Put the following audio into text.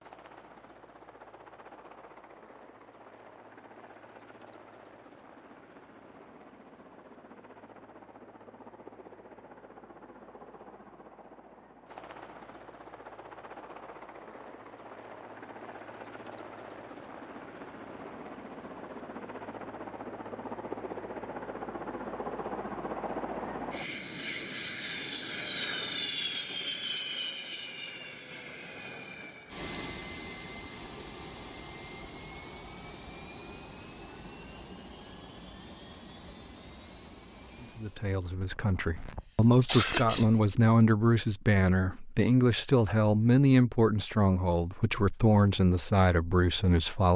The tales of his country. While most of Scotland was now under Bruce's banner, the English still held many important strongholds which were thorns in the side of Bruce and his followers.